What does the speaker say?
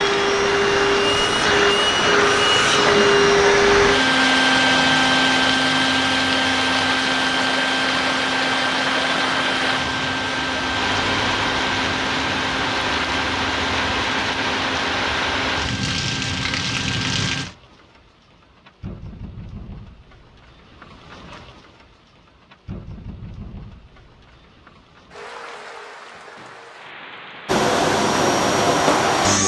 (no speech)